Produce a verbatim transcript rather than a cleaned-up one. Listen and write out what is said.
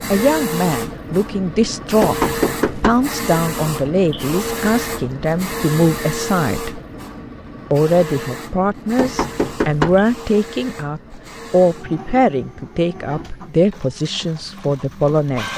A young man, looking distraught, pounced down on the ladies, asking them to move aside. Already had partners and were taking up or preparing to take up their positions for the Polonaise.